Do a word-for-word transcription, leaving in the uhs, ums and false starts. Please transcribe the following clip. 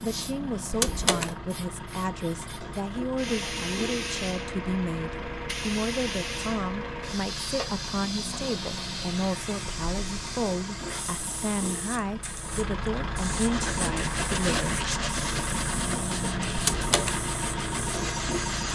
The king was so charmed with his address that he ordered a little chair to be made, in order that Tom might sit upon his table, and also a pallet of gold, a span high, with a door an inch wide, delivered.